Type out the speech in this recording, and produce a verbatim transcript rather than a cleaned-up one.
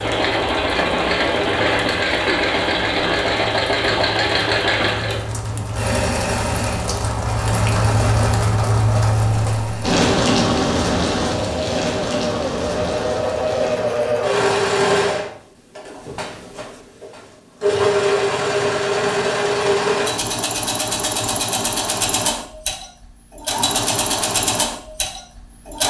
(no speech)